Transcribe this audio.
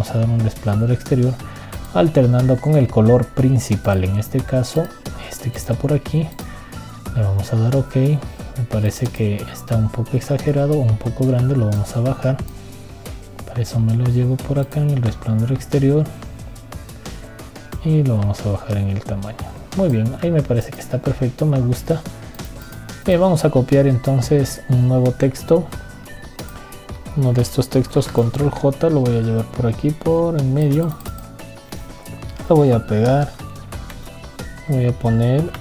Vamos a dar un resplandor exterior alternando con el color principal, en este caso este que está por aquí. Le vamos a dar OK. Me parece que está un poco exagerado, un poco grande, lo vamos a bajar. Para eso me lo llevo por acá en el resplandor exterior y lo vamos a bajar en el tamaño. Muy bien, ahí me parece que está perfecto, me gusta. Vamos a copiar entonces un nuevo texto, uno de estos textos, control J, lo voy a llevar por aquí por en medio, lo voy a pegar, voy a poner